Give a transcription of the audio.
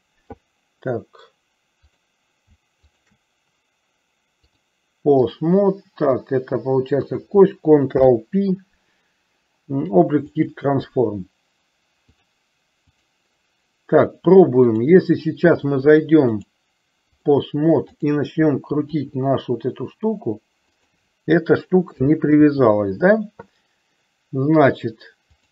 Так. Postmod. Так, это получается кость. Ctrl-P. Object Kit Transform. Так, пробуем. Если сейчас мы зайдем в Postmod и начнем крутить нашу вот эту штуку, эта штука не привязалась, да? Значит,